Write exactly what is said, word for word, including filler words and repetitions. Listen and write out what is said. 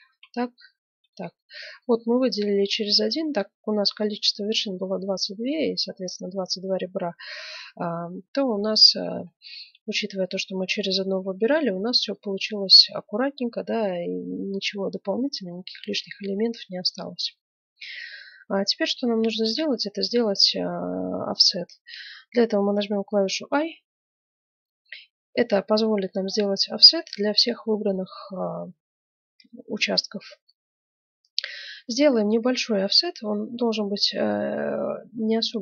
Так, так. Вот мы выделили через один, так как у нас количество вершин было двадцать два, и, соответственно, двадцать два ребра, то у нас, учитывая то, что мы через одно выбирали, у нас все получилось аккуратненько, да, и ничего дополнительного, никаких лишних элементов не осталось. А теперь что нам нужно сделать? Это сделать offset. Для этого мы нажмем клавишу I. Это позволит нам сделать offset для всех выбранных участков. Сделаем небольшой offset, он должен быть не особо